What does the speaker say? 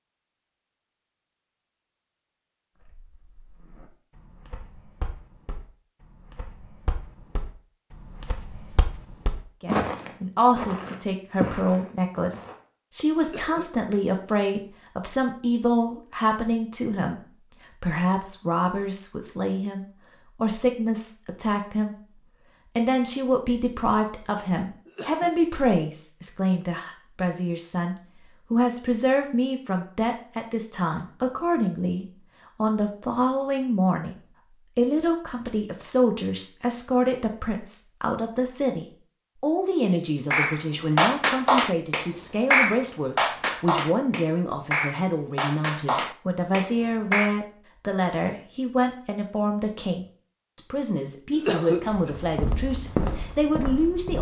And also to take her pearl necklace. She was constantly afraid of some evil happening to him. Perhaps robbers would slay him, or sickness attack him, and then she would be deprived of him. "Heaven be praised!" exclaimed the vizier's son, "who has preserved me from death at this time." Accordingly, on the following morning, a little company of soldiers escorted the prince out of the city. All the energies of the British were now concentrated to scale the breastwork, which one daring officer had already mounted. When the vizier read the letter, he went and informed the king. Prisoners, people who had come with a flag of truce, they would lose the